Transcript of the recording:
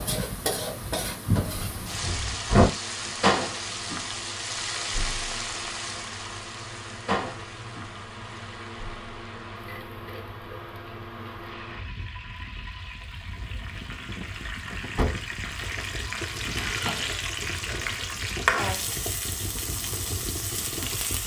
(no speech)